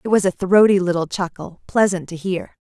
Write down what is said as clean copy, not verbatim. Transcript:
It was a throaty little chuckle, pleasant to hear.